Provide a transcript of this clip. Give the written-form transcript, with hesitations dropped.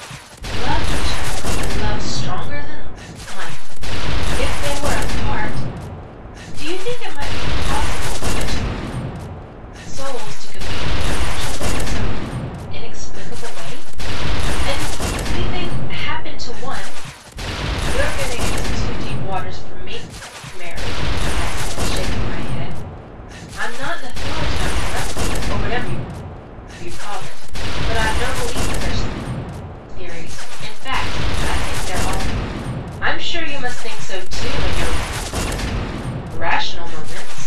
Love stronger than time. If they were apart, do you think it might be possible for souls to compete in some inexplicable way? And if anything happened to one, you're getting into too deep waters for me, Mary. I'm shaking my head. I'm not an authority on telepathy, or whatever you call it, but I have no belief in such theories. In fact, I think they're all... I'm sure you must think so too in your rational moments.